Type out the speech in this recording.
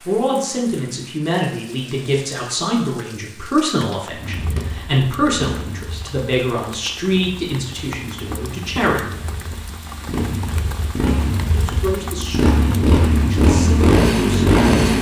Broad sentiments of humanity lead to gifts outside the range of personal affection and personal interest, to the beggar on the street, to institutions devoted to charity.